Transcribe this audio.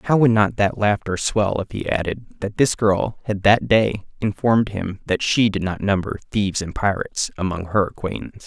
How would not that laughter swell if he added that this girl had that day informed him that she did not number thieves and pirates among her acquaintance?